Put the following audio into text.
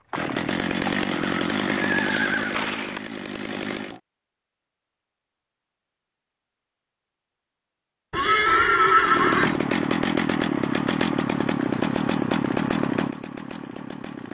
(no speech)